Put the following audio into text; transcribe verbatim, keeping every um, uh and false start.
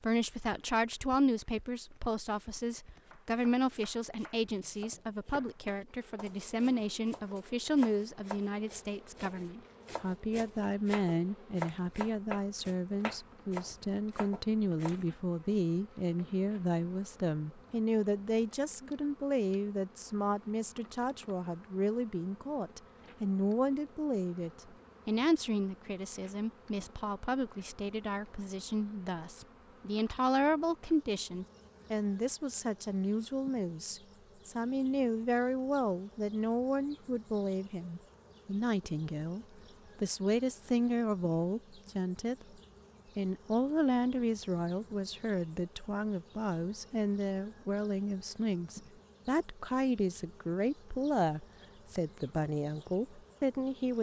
furnished without charge to all newspapers, post offices, government officials, and agencies of a public character for the dissemination of official news of the United States government. Happy are thy men, and happy are thy servants, who stand continually before thee and hear thy wisdom. He knew that they just couldn't believe that smart Mister Chattrell had really been caught, and no one did believe it. In answering the criticism, Miss Paul publicly stated our position thus: the intolerable condition. And this was such unusual news. Sammy knew very well that no one would believe him. The nightingale, the sweetest singer of all, chanted. In all the land of Israel was heard the twang of bows and the whirling of snakes. "That kite is a great puller," said the bunny uncle. Then he was